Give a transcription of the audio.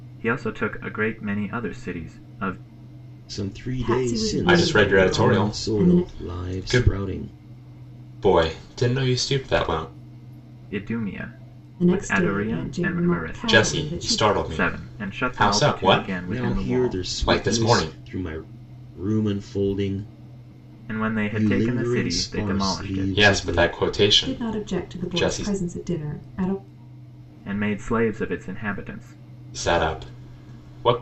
He also took a great many other cities of some 3 days since. I just read your editorial. Live sprouting. Boy, didn't know you stooped that low. Idumea, with Adoria and Marissa. Jesse, you startled me. 7, and shut the multitude again within the wall. Like this morning. Through my room unfolding. And when they had taken the city, they demolished it. Yes, but that quotation. Did not object to the boy's presence at dinner at all. And made slaves of its inhabitants. Sat up.